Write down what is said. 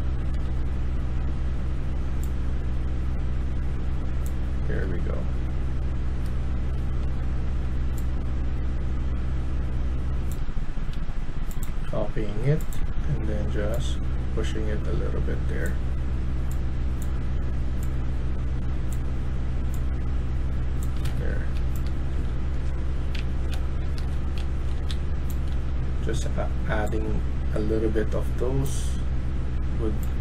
Here we go. Copying it and then just pushing it a little bit there. There. Just adding a little bit of those would